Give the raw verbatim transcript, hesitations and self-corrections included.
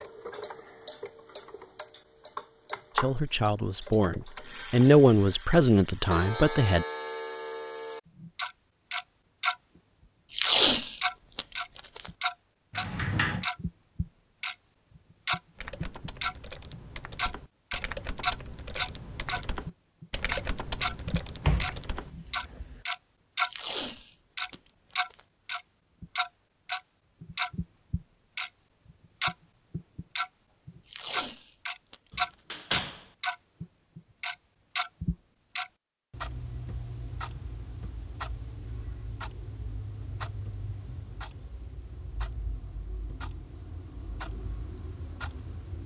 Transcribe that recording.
Till her child was born, and no one was present at the time, but they had